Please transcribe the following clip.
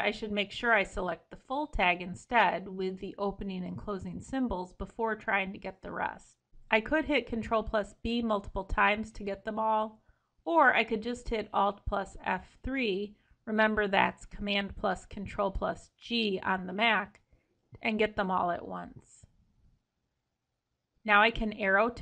I should make sure I select the full tag instead with the opening and closing symbols before trying to get the rest. I could hit Ctrl+B multiple times to get them all, or I could just hit Alt+F3, remember that's Command+Control+G on the Mac, and get them all at once. Now I can arrow to